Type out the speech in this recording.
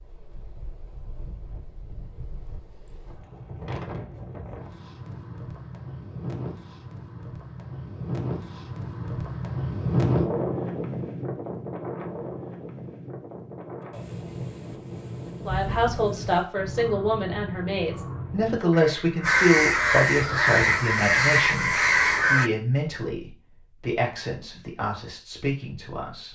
Lot of household stuff for a single woman and her maids. Nevertheless, we can still, by the exercise of the imagination, hear mentally the accents of the artist speaking to us.